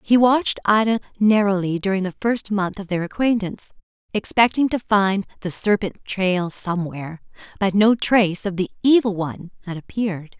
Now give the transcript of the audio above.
He watched Ida narrowly during the first month of their acquaintance, expecting to find the serpent trail somewhere, but no trace of the evil one had appeared.